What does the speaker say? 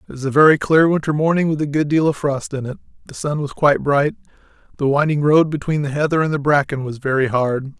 It was a very clear winter morning with a good deal of frost in it. The sun was quite bright. The winding road between the heather and the bracken was very hard.